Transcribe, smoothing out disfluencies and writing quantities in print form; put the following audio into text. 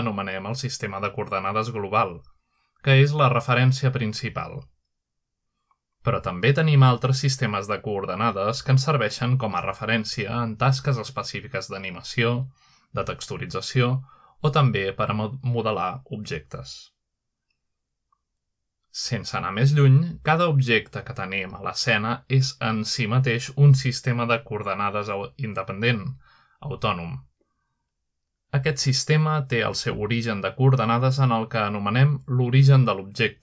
anomenem el sistema de coordenades global, que és la referència principal. Però també tenim altres sistemes de coordenades que ens serveixen com a referència en tasques específiques d'animació, de texturització o també per a modelar objectes. Sense anar més lluny, cada objecte que tenim a l'escena és en si mateix un sistema de coordenades independent, autònom. Aquest sistema té el seu origen de coordenades en el que anomenem l'origen de l'objecte,